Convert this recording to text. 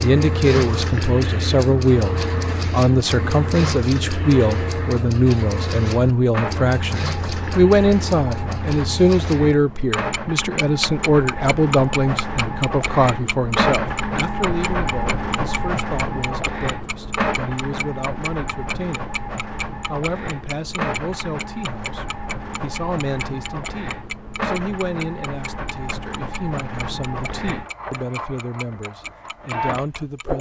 The indicator was composed of several wheels. On the circumference of each wheel were the numerals, and one wheel had fractions. We went inside, and as soon as the waiter appeared, Mr. Edison ordered apple dumplings and a cup of coffee for himself. After leaving the boat, his first thought was a breakfast, but he was without money to obtain it. However, in passing the wholesale tea house, he saw a man tasting tea. So he went in and asked the taster if he might have some of the tea for the benefit of their members, and down to the